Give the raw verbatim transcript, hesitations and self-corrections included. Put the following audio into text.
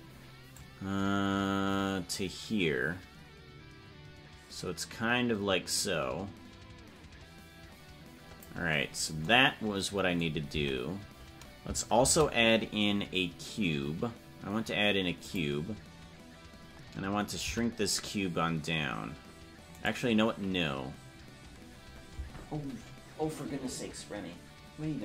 uh, to here. So it's kind of like so. Alright, so that was what I need to do. Let's also add in a cube. I want to add in a cube. And I want to shrink this cube on down. Actually, you know what? No. Oh, oh for goodness sakes, Rennie. What are you doing?